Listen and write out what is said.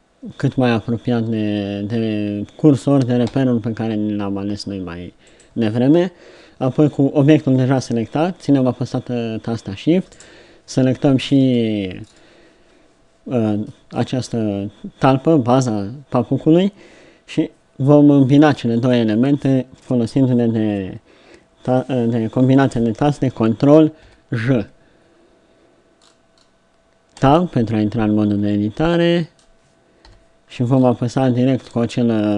cât mai apropiat de cursori de reperul pe care l-am ales noi mai devreme. Apoi cu obiectul deja selectat, ținem apăsată tasta Shift, selectăm și această talpă, baza papucului și vom îmbina cele două elemente folosindu-ne de combinația de taste Ctrl-J. Tab pentru a intra în modul de editare și vom apăsa direct cu acel